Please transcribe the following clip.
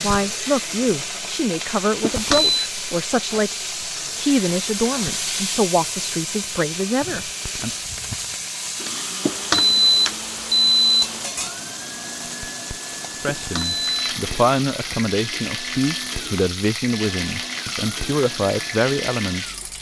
Why, look, she may cover it with a brooch, or such like heathenish adornments, and so walk the streets as brave as ever. Expression, the final accommodation of speech to that vision within, and purifies very elements